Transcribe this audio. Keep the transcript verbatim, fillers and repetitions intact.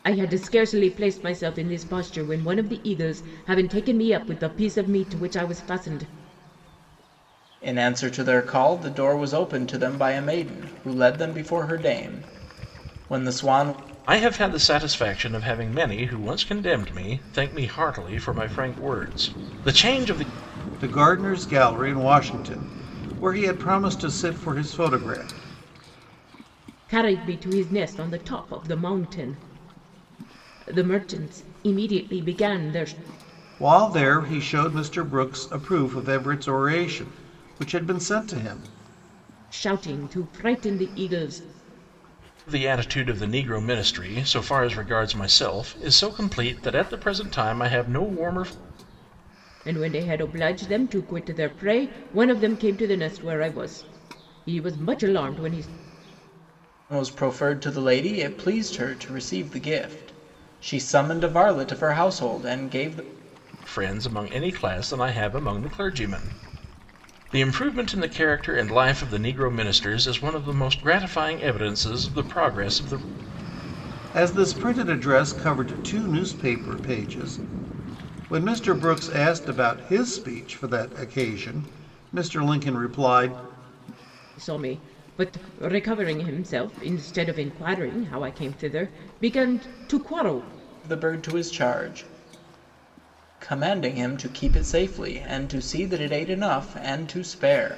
I had scarcely placed myself in this posture when one of the eagles, having taken me up with the piece of meat to which I was fastened. In answer to their call, the door was opened to them by a maiden, who led them before her dame. When the swan... I have had the satisfaction of having many who once condemned me thank me heartily for my frank words. The change of the... The Gardener's Gallery in Washington, where he had promised to sit for his photograph. Carried me to his nest on the top of the mountain. The merchants immediately began their... While there, he showed Mister Brooks a proof of Everett's oration, which had been sent to him. Shouting to frighten the eagles. The attitude of the Negro ministry, so far as regards myself, is so complete that at the present time I have no warmer... And when they had obliged them to quit their prey, one of them came to the nest where I was. He was much alarmed when he... was profferred to the lady, it pleased her to receive the gift. She summoned a varlet of her household, and gave the... friends among any class than I have among the clergymen. The improvement in the character and life of the Negro ministers is one of the most gratifying evidences of the progress of the... As this printed address covered two newspaper pages, when Mister Brooks asked about his speech for that occasion, Mister Lincoln replied, "Saw me, but recovering himself, instead of inquiring how I came thither, began to quarrel." The bird to his charge, commanding him to keep it safely, and to see that it ate enough, and to spare.